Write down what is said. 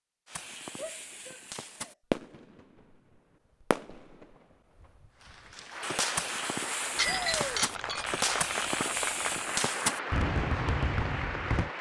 (no speech)